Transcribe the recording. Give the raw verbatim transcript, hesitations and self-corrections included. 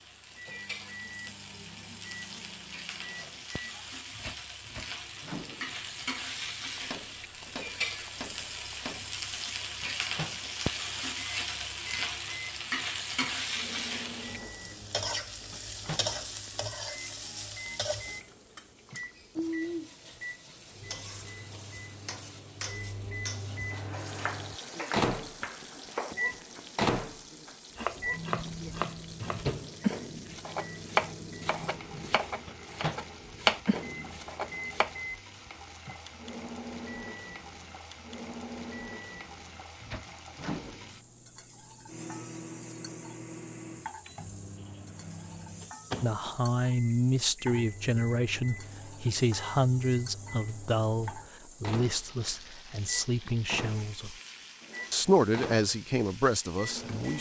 The high mystery of generation, he sees hundreds of dull, listless, and sleeping shells of snorted as he came abreast of us. We